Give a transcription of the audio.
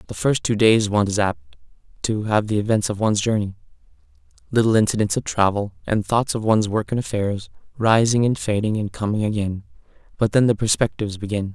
The first 2 days one is apt to have the events of one's journey, little incidents of travel, and thoughts of one's work and affairs, rising and fading and coming again. But then the perspectives begin.